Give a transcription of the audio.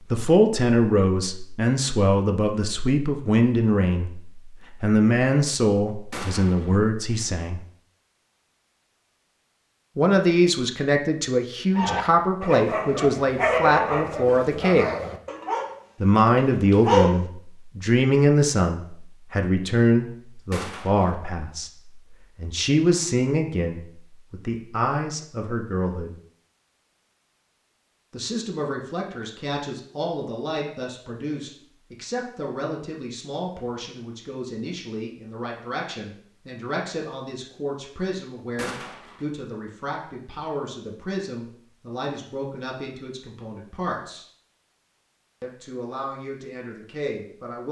The full tenor rose and swelled above the sweep of wind and rain, and the man's soul was in the words he sang. One of these was connected to a huge copper plate which was laid flat on the floor of the cave. The mind of the old woman, dreaming in the sun, had returned to the far past, and she was seeing again with the eyes of her girlhood. The system of reflectors catches all of the light thus produced, except the relatively small portion which goes initially in the right direction and directs it on this quartz prism where, due to the refractive powers of the prism, the light is broken up into its component parts to allow you to enter the cave. But I will